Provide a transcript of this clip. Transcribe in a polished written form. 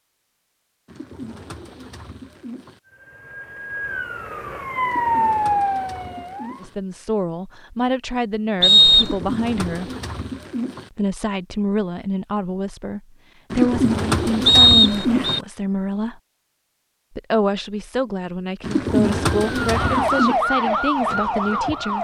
Then Sorrel might have tried the nerve of people behind her. Then aside to Marilla in an audible whisper. There wasn't anything startling like that, was there, Marilla? But oh, I shall be so glad when I can go to school, for I've heard such exciting things about the new teacher.